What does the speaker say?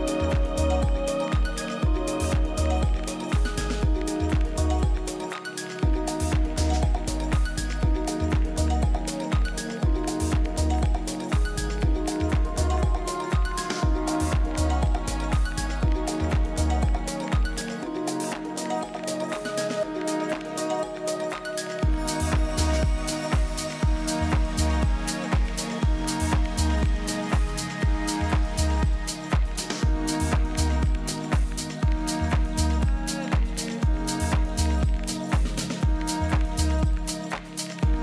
(no speech)